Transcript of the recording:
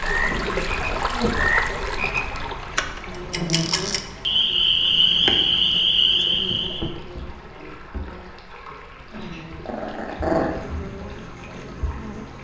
(no speech)